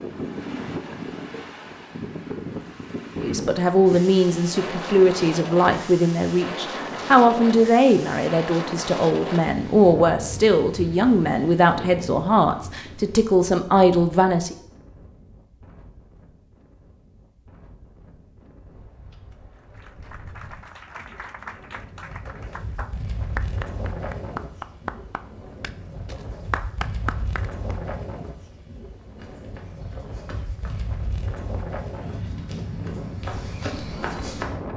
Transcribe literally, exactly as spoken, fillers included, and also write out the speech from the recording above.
but to have all the means and superfluities of life within their reach, how often do they marry their daughters to old men, or worse still, to young men without heads or hearts, to tickle some idle vanity?